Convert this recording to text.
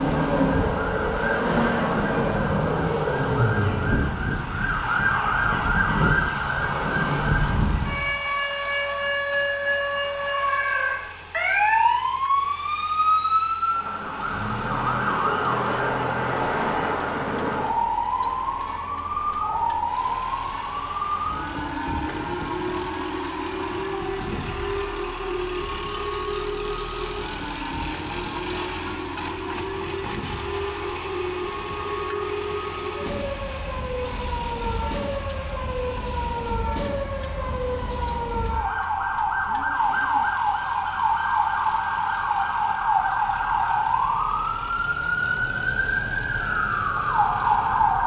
(no speech)